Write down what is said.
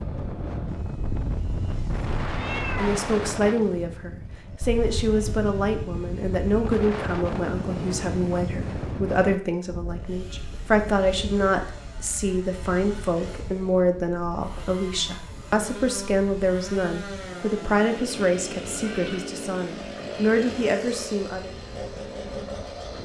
And they spoke slightingly of her, saying that she was but a light woman, and that no good would come of my Uncle Hugh's having wed her, with other things of a like nature. For I thought I should not see the fine folk, and more than all, Alicia. Gossip or scandal there was none, for the pride of his race kept secret his dishonor, nor did he ever seem utterly